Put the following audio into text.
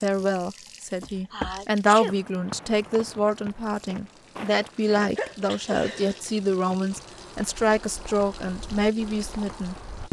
Farewell, said he. And thou, Wiglund, take this sword in parting. That belike thou shalt yet see the Romans, and strike a stroke, and maybe be smitten.